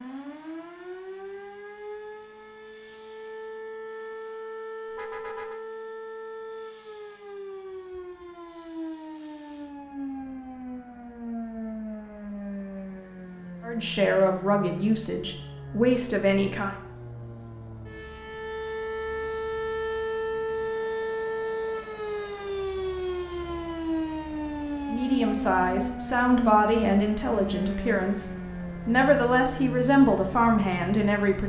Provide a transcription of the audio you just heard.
Large share of rugged usage, waste of any kind. Medium size, sound body, and intelligent appearance. Nevertheless, he resembled a farmhand in every particular.